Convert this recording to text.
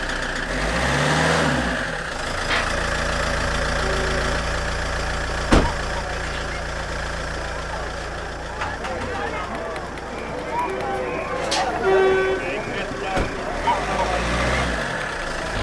(no speech)